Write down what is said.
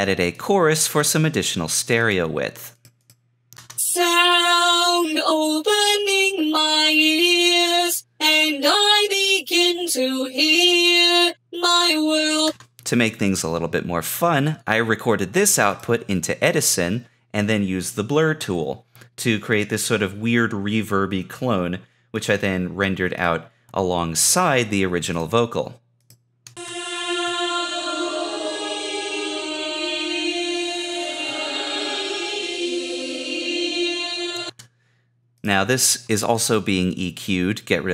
added a chorus for some additional stereo width. Sound opening my ears, and I begin to hear my world. To make things a little bit more fun, I recorded this output into Edison and then used the blur tool to create this sort of weird reverby clone, which I then rendered out alongside the original vocal. Now this is also being EQ'd, get rid